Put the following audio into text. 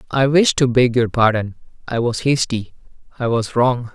I wish to beg your pardon. I was hasty. I was wrong.